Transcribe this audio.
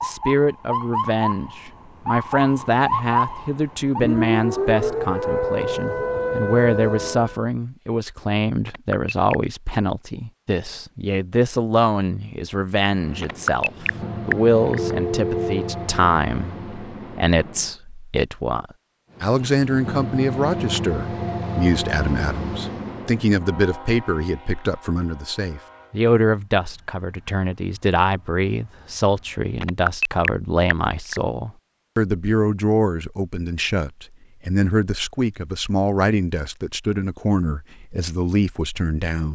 spirit of revenge. My friends, that hath hitherto been man's best contemplation. And where there was suffering, it was claimed there was always penalty. This, yea, this alone is revenge itself, the will's antipathy to time. And it was. Alexander and Company of Rochester, mused Adam Adams, thinking of the bit of paper he had picked up from under the safe. The odor of dust-covered eternities did I breathe, sultry and dust-covered lay my soul. Heard the bureau drawers opened and shut, and then heard the squeak of a small writing desk that stood in a corner as the leaf was turned down.